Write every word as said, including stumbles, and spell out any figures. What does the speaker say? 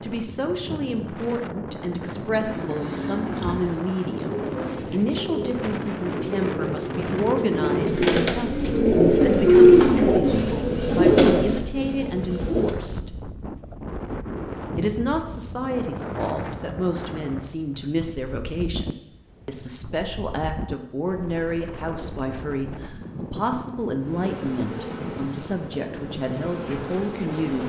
To be socially important and expressible in some common medium, initial differences in temper must be organized into custom and become cumulative by being imitated and enforced. It is not society's fault that most men seem to miss their vocation. It's a special act of ordinary housewifery, a possible enlightenment on a subject which had held the whole community